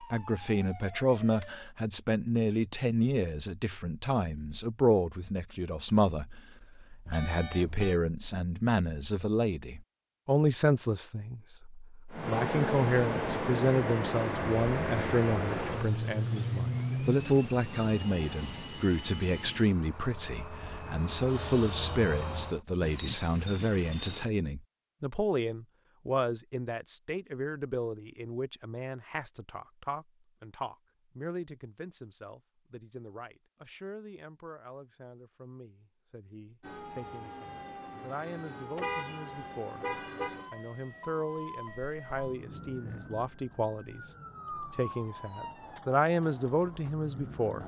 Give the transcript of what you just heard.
Agrafena Petrovna had spent nearly 10 years at different times abroad with Nekhludoff's mother, and had the appearance and manners of a lady. Only senseless things, lacking coherence, presented themselves one after another to Prince Andrew's mind. The little black-eyed maiden grew to be extremely pretty, and so full of spirits that the ladies found her very entertaining. Napoleon was in that state of irritability in which a man has to talk, merely to convince himself that he's in the right. "Assure the Emperor Alexander from me," said he, taking his hand, "that I am as devoted to him as before. I know him thoroughly and very highly esteem his lofty qualities," taking his hand, "that I am as devoted to him as before.